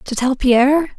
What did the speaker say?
To tell Pierre?